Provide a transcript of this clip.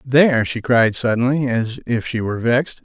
"There!" she cried suddenly, as if she were vexed.